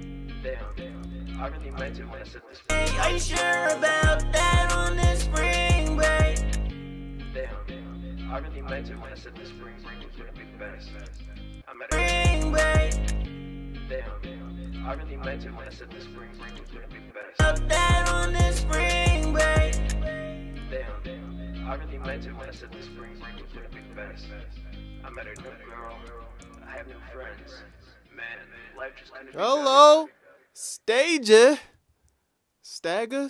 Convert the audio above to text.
I really meant it when I said this. Are you sure about that on this spring break? I really meant it when I said this spring break was gonna be the best. I'm at spring break. I really meant it when I said this spring break was gonna be the best. About that on this spring break. I really meant it when I said this spring break was gonna be the best. I met a new girl. I have new friends. Man, life just kind of. Hello, Stager. Stagger.